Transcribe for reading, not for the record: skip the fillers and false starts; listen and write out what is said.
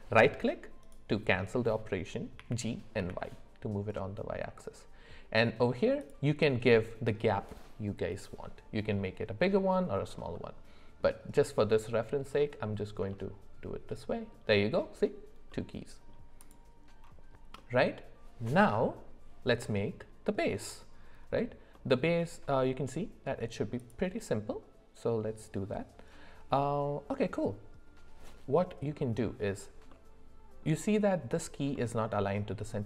Right click to cancel the operation, G and Y to move it on the Y axis. And over here, you can give the gap you guys want. You can make it a bigger one or a smaller one. But just for this reference sake, I'm just going to do it this way. There you go. See, 2 keys. Right? Now, let's make the base. Right? The base, you can see that it should be pretty simple. So let's do that. Okay, cool. What you can do is, you see that this key is not aligned to the center.